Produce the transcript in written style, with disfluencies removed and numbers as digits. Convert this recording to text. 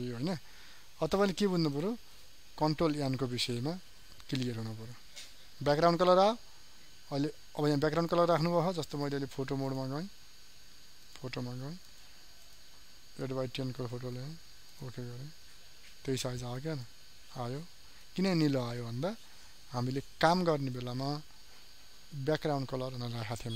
हैन अथवा के बुझ्नु पर्यो कन्ट्रोल यानको विषयमा क्लियर हुनु पर्यो ब्याकग्राउन्ड कलर आ अहिले अब यहाँ ब्याकग्राउन्ड कलर राख्नु भयो जस्तो मैले अहिले फोटो मोडमा गएँ रेड व्हाइट टेन को फोटो ल्याएँ ओके गरेँ त्यही साइज आयो क्या आयो किन निलो आयो भन्दा हामीले काम गर्ने बेलामा ब्याकग्राउन्ड कलर भनेर राखेका थियौं